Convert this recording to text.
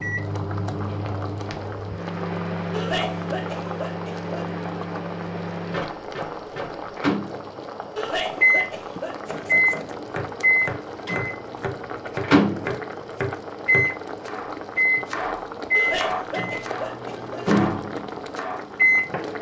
(no speech)